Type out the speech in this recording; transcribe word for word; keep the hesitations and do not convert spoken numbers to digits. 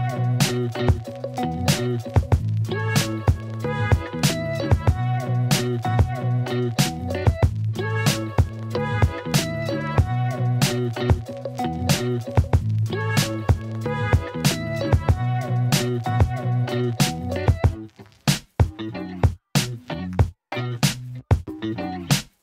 (no speech)